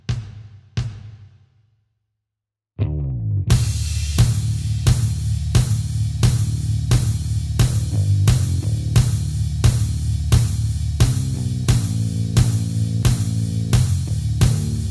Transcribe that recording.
(no speech)